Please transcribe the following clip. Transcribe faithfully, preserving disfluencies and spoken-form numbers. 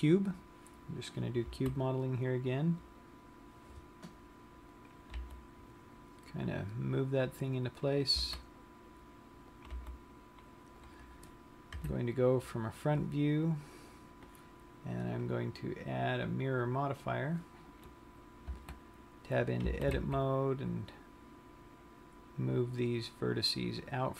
cube. I'm just going to do cube modeling here again. Kind of move that thing into place. I'm going to go from a front view, and I'm going to add a mirror modifier. Tab into edit mode and move these vertices out